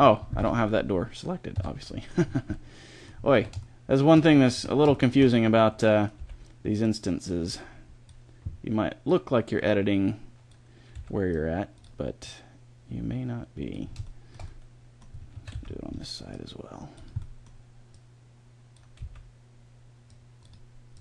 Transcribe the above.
Oh, I don't have that door selected, obviously. Oi, there's one thing that's a little confusing about these instances. You might look like you're editing where you're at, but you may not be. Do it on this side as well.